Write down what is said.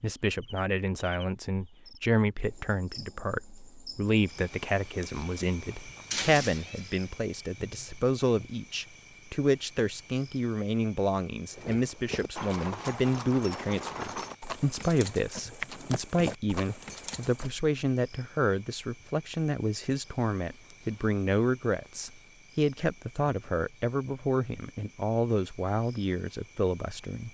Miss Bishop nodded in silence, and Jeremy Pitt turned to depart, relieved that the catechism was ended. A cabin had been placed at the disposal of each, to which their scanty remaining belongings and Miss Bishop's woman had been duly transferred. In spite of this, in spite even of the persuasion that to her this reflection that was his torment could bring no regrets, he had kept the thought of her ever before him in all those wild years of filibustering.